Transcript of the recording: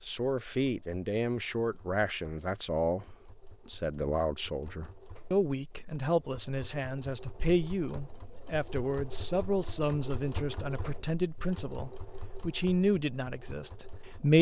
"Sore feet and damn short rations, that's all," said the loud soldier. So weak and helpless in his hands as to pay you, afterwards, several sums of interest on a pretended principal, which he knew did not exist, made